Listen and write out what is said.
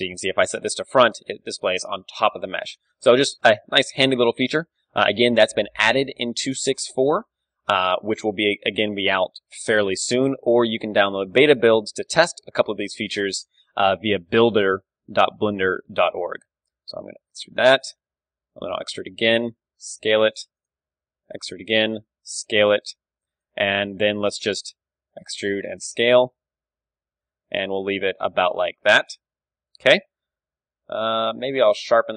So you can see if I set this to front, it displays on top of the mesh. So just a nice handy little feature. Again, that's been added in 2.6.4, which will be out fairly soon, or you can download beta builds to test a couple of these features via builder.blender.org. So I'm going to extrude that, and then I'll extrude again, scale it, extrude again, scale it, and then let's just extrude and scale, and we'll leave it about like that. Okay, maybe I'll sharpen